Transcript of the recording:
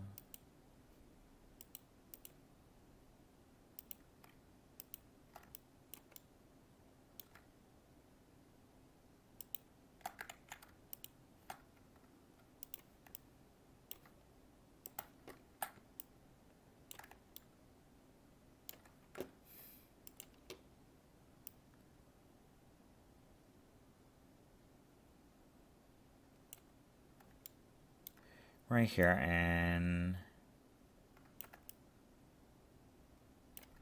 right here, and